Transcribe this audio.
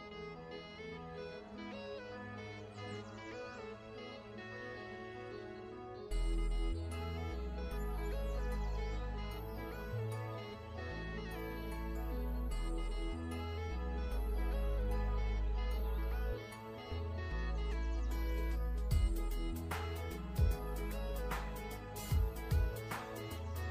(no speech)